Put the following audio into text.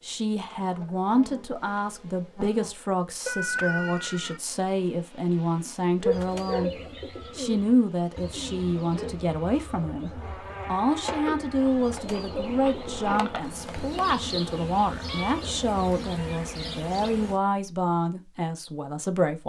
She had wanted to ask the biggest frog's sister what she should say if anyone sang to her alone. She knew that if she wanted to get away from him, all she had to do was to give a great jump and splash into the water. That showed that he was a very wise bug as well as a brave one.